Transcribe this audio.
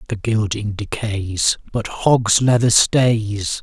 The gilding decays, but hog's leather stays.